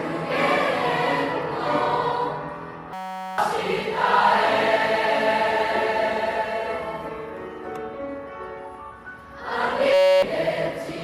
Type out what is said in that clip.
(no speech)